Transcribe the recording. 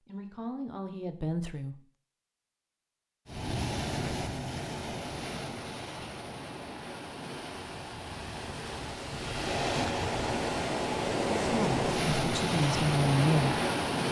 In recalling all he had been through,